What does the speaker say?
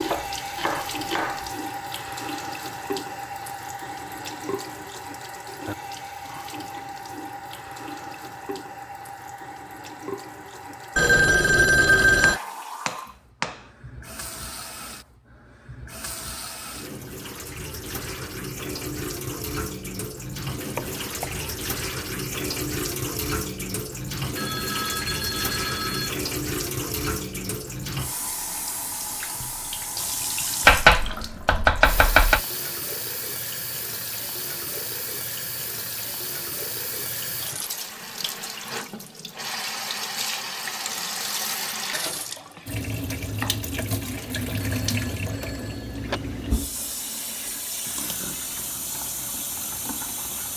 (no speech)